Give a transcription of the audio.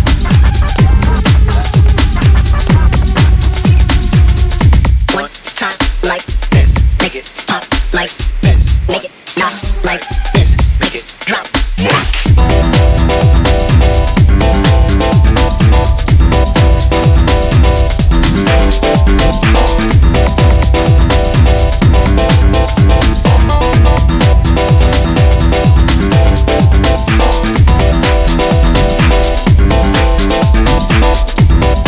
(no speech)